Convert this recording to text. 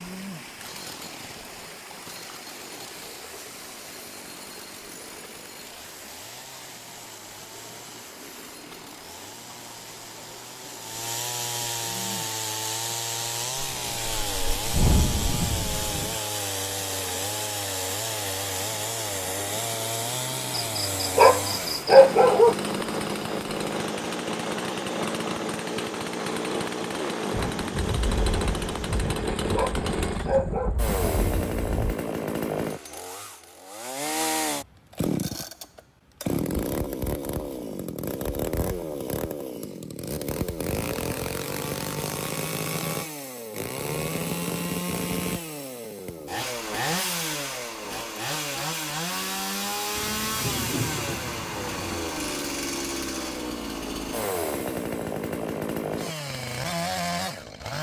(no speech)